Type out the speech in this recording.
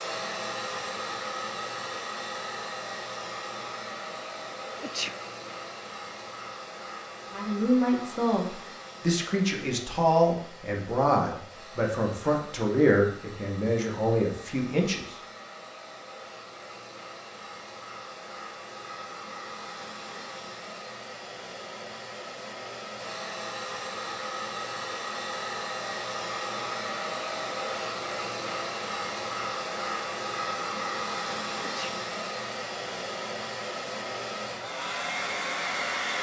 By the moonlight soul. This creature is tall and broad, but from front to rear it can measure only a few inches.